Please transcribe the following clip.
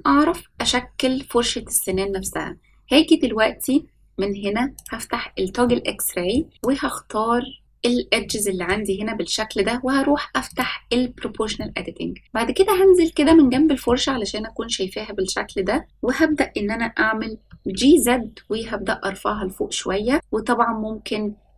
اعرف اشكل فرشة السنان نفسها. هاجي دلوقتي من هنا هفتح التوجل اكس راي وهختار الادجز اللي عندي هنا بالشكل ده، وهروح افتح البروبورشنال اديتنج. بعد كده هنزل كده من جنب الفرشه علشان اكون شايفاها بالشكل ده، وهبدا ان انا اعمل جي زد وهبدا ارفعها لفوق شويه. وطبعا ممكن